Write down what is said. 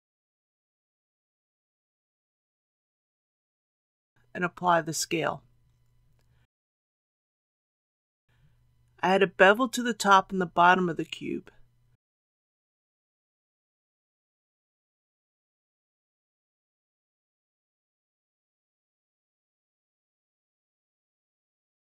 and apply the scale. Add a bevel to the top and the bottom of the cube.